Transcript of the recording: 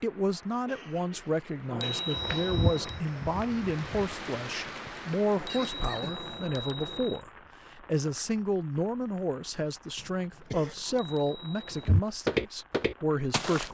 It was not at once recognized that there was embodied in horseflesh more horsepower than ever before, as a single Norman horse has the strength of several Mexican mustangs. Were his first